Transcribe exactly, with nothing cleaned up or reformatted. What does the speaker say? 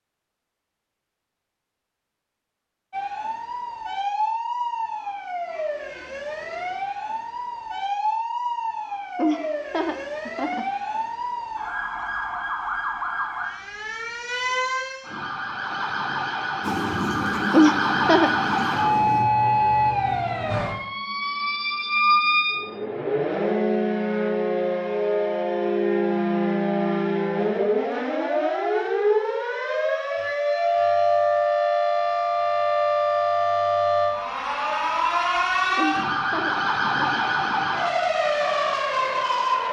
(no speech)